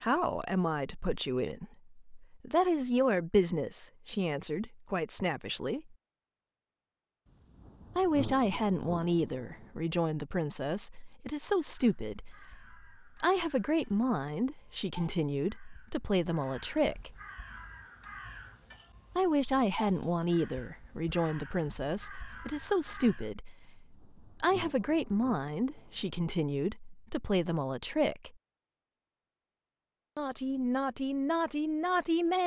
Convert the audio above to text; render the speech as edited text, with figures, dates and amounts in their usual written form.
How am I to put you in?" "That is your business," she answered, quite snappishly. "I wish I hadn't one either," rejoined the princess. "It is so stupid. I have a great mind," she continued, "to play them all a trick." "I wish I hadn't one either," rejoined the princess. "It is so stupid. I have a great mind," she continued, "to play them all a trick." "Naughty, naughty, naughty, naughty man!"